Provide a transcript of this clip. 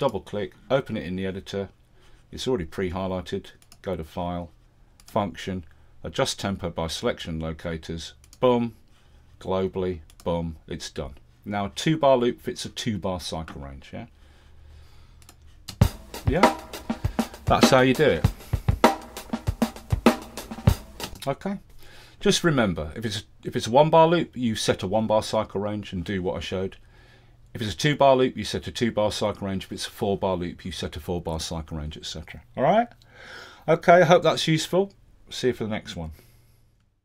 double click, open it in the editor. It's already pre-highlighted. Go to File, Function, Adjust Tempo by Selection Locators. Boom, globally, boom, it's done. Now a 2-bar loop fits a 2-bar cycle range. Yeah, that's how you do it. Okay, just remember, if it's a 1-bar loop, you set a 1-bar cycle range and do what I showed. If it's a 2-bar loop, you set a 2-bar cycle range. If it's a 4-bar loop, you set a 4-bar cycle range, etc. All right? Okay, I hope that's useful. See you for the next one.